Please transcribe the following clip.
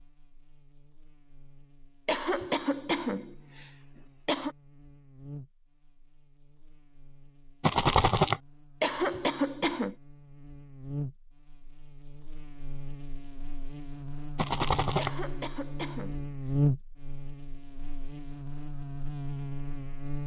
(no speech)